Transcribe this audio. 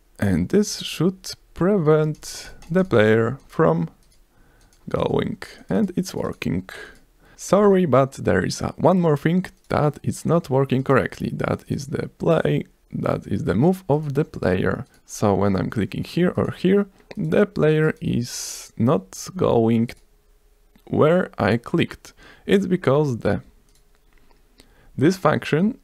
And this should prevent the player from going, and it's working. Sorry, but there is one more thing that is not working correctly. That is the play, that is the move of the player. So when I'm clicking here or here, the player is not going where I clicked. It's because this function